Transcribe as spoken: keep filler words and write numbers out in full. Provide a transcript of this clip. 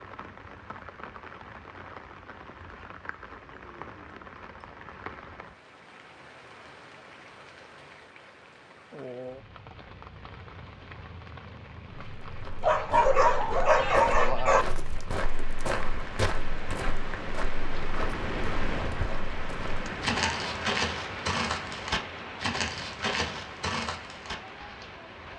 (no speech)